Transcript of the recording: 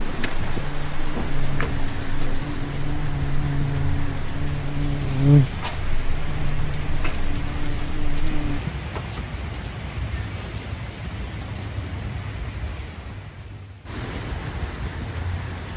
(no speech)